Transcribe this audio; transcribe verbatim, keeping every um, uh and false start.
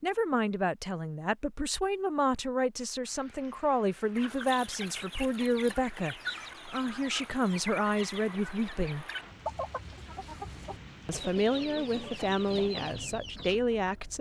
Never mind about telling that, but persuade Mama to write to Sir Something Crawley for leave of absence for poor dear Rebecca. Ah, oh, here she comes, her eyes red with weeping. As familiar with the family as such daily acts